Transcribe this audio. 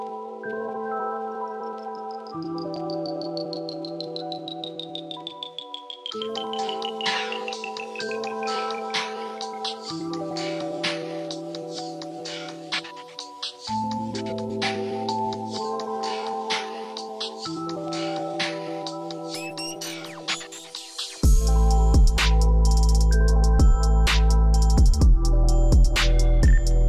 (no speech)